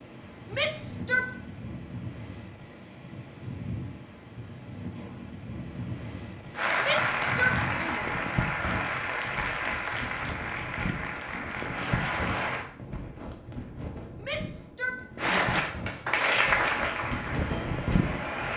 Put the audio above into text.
Mr.